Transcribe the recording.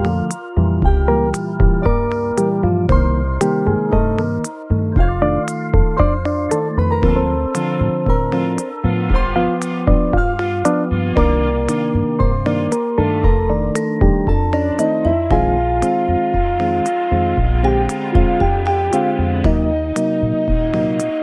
(no speech)